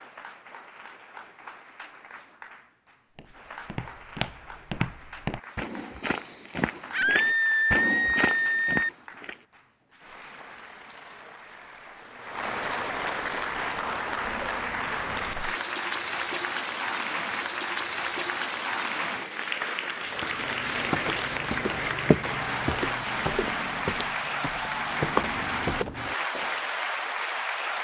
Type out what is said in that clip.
(no speech)